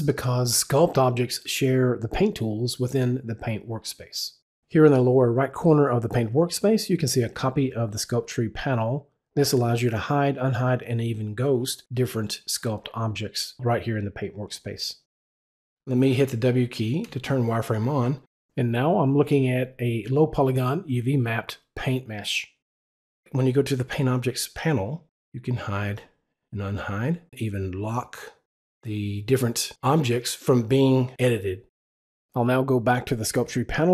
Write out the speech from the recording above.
because Sculpt objects share the paint tools within the Paint workspace. Here in the lower right corner of the Paint workspace, you can see a copy of the Sculpt Tree panel. This allows you to hide, unhide, and even ghost different Sculpt objects right here in the Paint workspace. Let me hit the W key to turn Wireframe on, and now I'm looking at a low polygon UV mapped paint mesh. When you go to the Paint Objects panel, you can hide and unhide, even lock the different objects from being edited. I'll now go back to the Sculpt Tree panel